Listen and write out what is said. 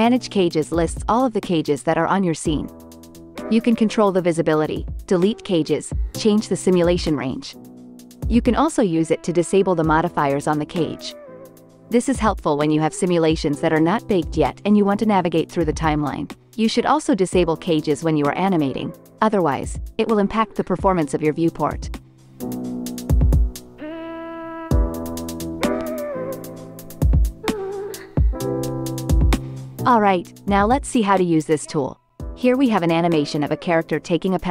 Manage Cages lists all of the cages that are on your scene. You can control the visibility, delete cages, change the simulation range. You can also use it to disable the modifiers on the cage. This is helpful when you have simulations that are not baked yet and you want to navigate through the timeline. You should also disable cages when you are animating, otherwise, it will impact the performance of your viewport. Alright, now let's see how to use this tool. Here we have an animation of a character taking a